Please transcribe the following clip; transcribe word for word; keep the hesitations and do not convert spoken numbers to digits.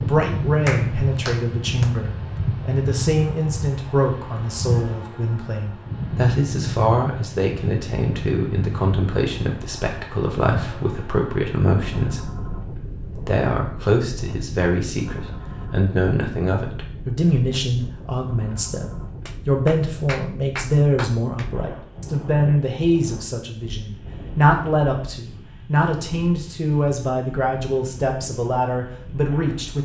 A bright ray penetrated the chamber, and at the same instant broke on the soul of Gwynplaine. That is as far as they can attain to in the contemplation of the spectacle of life with appropriate emotions. They are close to his very secret, and know nothing of it. Your diminution augments them. Your bent form makes theirs more upright. It must have been the haze of such a vision, not led up to, not attained to as by the gradual steps of a ladder, but reached with